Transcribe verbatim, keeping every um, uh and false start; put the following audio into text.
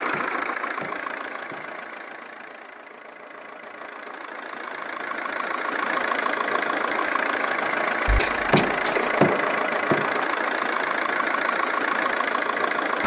(no speech)